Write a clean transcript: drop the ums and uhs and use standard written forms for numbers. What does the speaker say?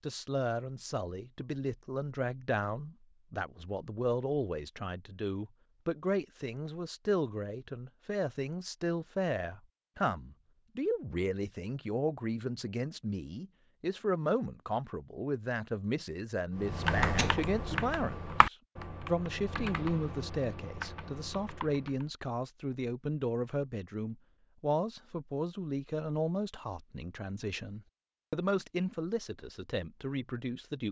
to slur and sully, to belittle and drag down. That was what the world always tried to do. But great things were still great, and fair things still fair. Come, do you really think your grievance against me is for a moment comparable with that of Mrs. and Miss Smash against Clarence? From the shifting gloom of the staircase to the soft radiance cast through the open door of her bedroom was, for poor Zuleika, an almost heartening transition. With a most infelicitous attempt to reproduce the Duke's